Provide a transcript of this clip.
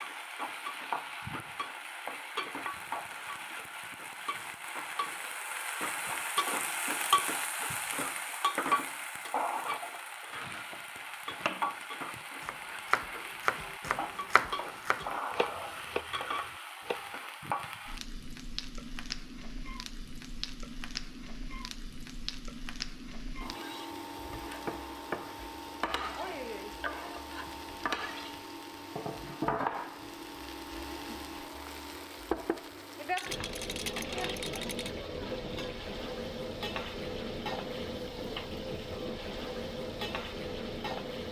(no speech)